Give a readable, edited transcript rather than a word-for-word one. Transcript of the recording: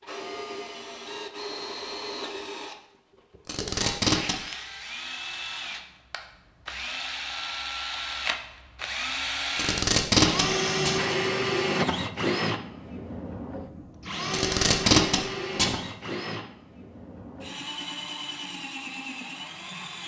(no speech)